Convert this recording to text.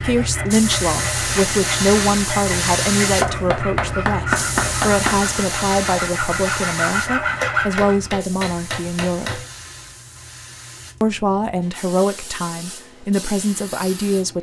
fierce lynch law, with which no one party had any right to reproach the rest, for it has been applied by the Republic in America, as well as by the monarchy in Europe. Bourgeois and heroic time, in the presence of ideas which